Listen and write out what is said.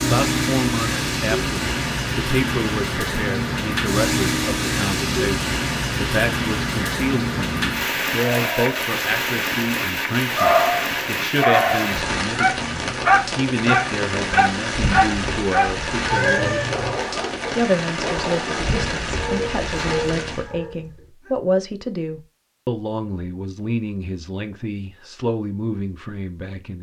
About 4 months after the paper was prepared to keep the record of the conversation, the fact was concealed from me, whereas both for accuracy and frankness it should have been submitted, even if there had been nothing due to our official relations. The other youngsters looked at the distance, and Patch's legs were aching. What was he to do? Bill Longley was leaning his lengthy, slowly moving frame back in